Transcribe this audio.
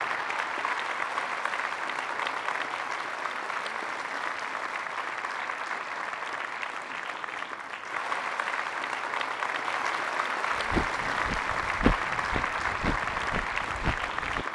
(no speech)